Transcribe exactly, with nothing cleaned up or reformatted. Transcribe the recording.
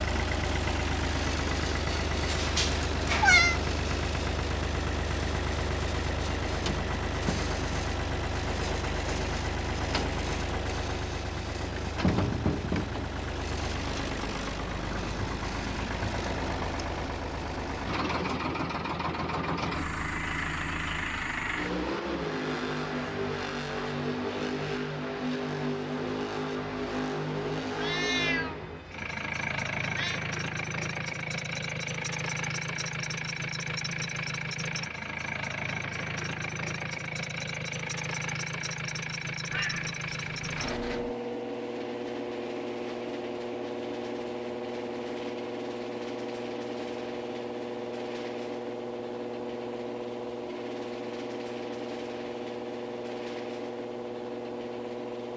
(no speech)